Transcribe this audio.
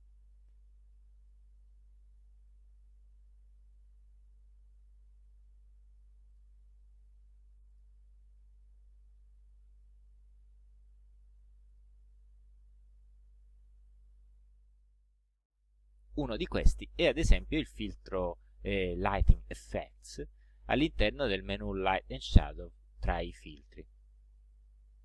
Uno di questi è ad esempio il filtro Lighting Effects all'interno del menu Light and Shadow tra i filtri.